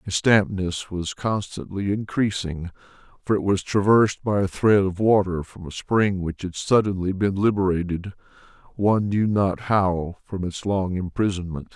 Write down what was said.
Its dampness was constantly increasing, for it was traversed by a thread of water from a spring which had suddenly been liberated, one knew not how, from its long imprisonment.